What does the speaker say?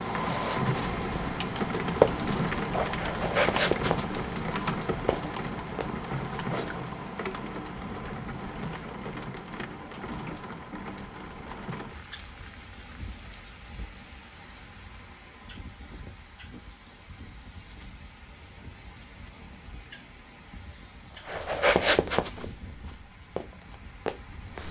(no speech)